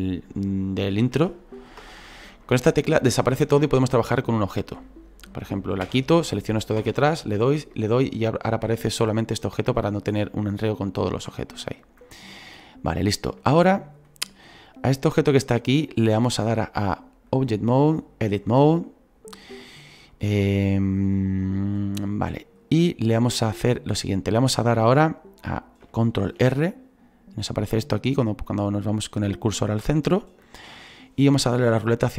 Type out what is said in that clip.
del intro. Con esta tecla desaparece todo y podemos trabajar con un objeto. Por ejemplo, la quito, selecciono esto de aquí atrás, le doy y ahora aparece solamente este objeto para no tener un enredo con todos los objetos ahí. Vale, listo. Ahora, a este objeto que está aquí le vamos a dar a Object Mode, Edit Mode. Vale, y le vamos a hacer lo siguiente. Le vamos a dar ahora a Control R. Nos aparece esto aquí cuando nos vamos con el cursor al centro. Y vamos a darle a la ruleta hacia